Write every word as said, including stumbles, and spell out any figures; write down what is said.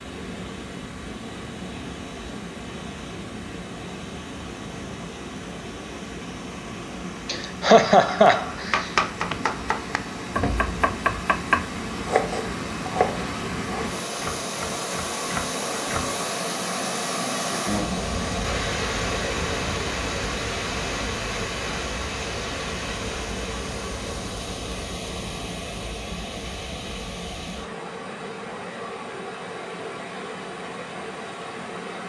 (no speech)